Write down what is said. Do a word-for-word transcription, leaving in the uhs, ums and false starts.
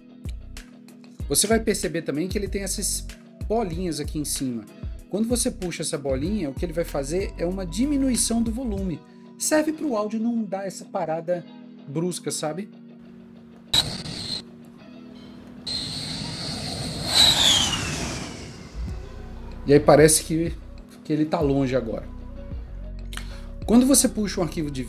Você vai perceber também que ele tem essas bolinhas aqui em cima. Quando você puxa essa bolinha, o que ele vai fazer é uma diminuição do volume. Serve para o áudio não dar essa parada brusca, sabe? E aí parece que, que ele está longe agora. Quando você puxa um arquivo de